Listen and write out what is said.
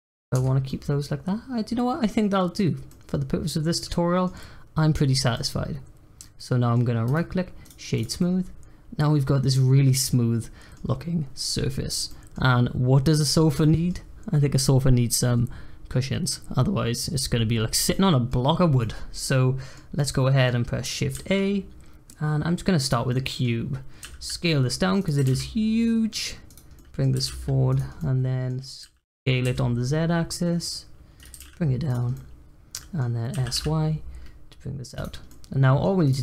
I want to keep those like that. Do you know what? I think that'll do. For the purpose of this tutorial, I'm pretty satisfied. So now I'm going to right click, shade smooth. Now we've got this really smooth looking surface. And what does a sofa need? I think a sofa needs some cushions. Otherwise it's going to be like sitting on a block of wood. So let's go ahead and press Shift A. And I'm just going to start with a cube. Scale this down because it is huge. Bring this forward and then scale it on the Z axis. Bring it down. And then SY to bring this out. And now all we need to